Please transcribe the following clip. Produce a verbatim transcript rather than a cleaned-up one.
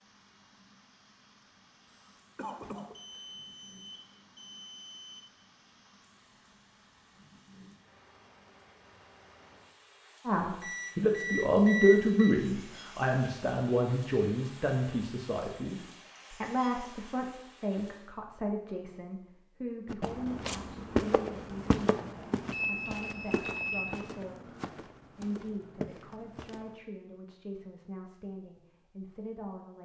He lets the army go to ruin. I understand why he joins Dante Society. At last, the front rank caught sight of Jason, who, beholding the flash of the had found its vexed throughout his soul. Indeed, that it caught its dry tree under which Jason was now standing, and fit it all in the